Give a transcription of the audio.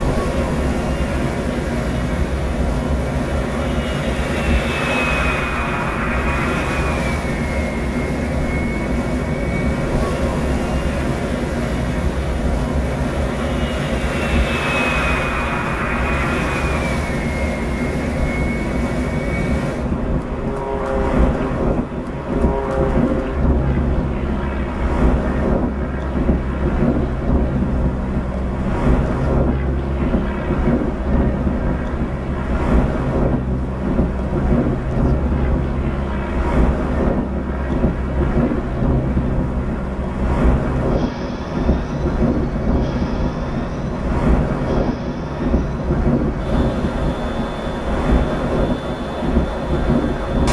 (no speech)